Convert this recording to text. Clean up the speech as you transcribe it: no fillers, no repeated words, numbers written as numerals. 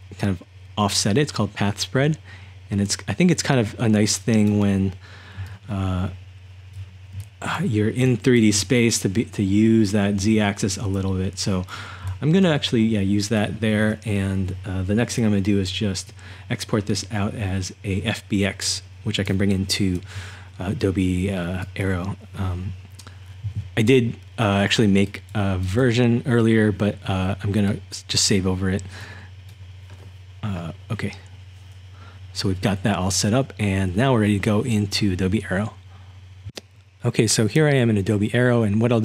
kind of offset it. It's called path spread, and I think it's kind of a nice thing when you're in 3D space to use that Z-axis a little bit. So I'm going to actually use that there, and the next thing I'm going to do is just export this out as a FBX, which I can bring into Adobe Aero. I did actually make a version earlier, but I'm going to just save over it. Okay, so we've got that all set up, and now we're ready to go into Adobe Aero. Okay, so here I am in Adobe Aero, and what I'll